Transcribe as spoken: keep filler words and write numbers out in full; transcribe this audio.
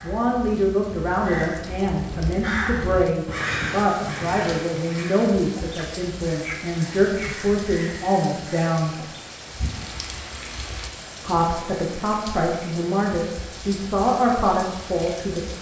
One leader looked around at us and commenced to bray, but the driver was in no mood for such insolence and jerked the poor thing almost down. Hawks at the top price in the market, we saw our products fall to the